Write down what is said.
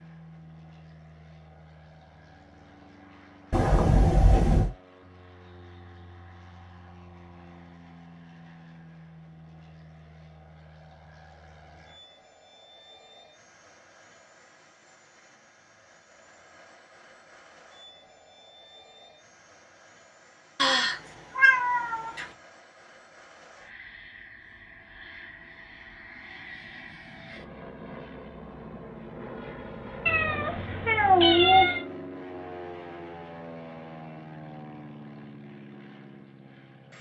(no speech)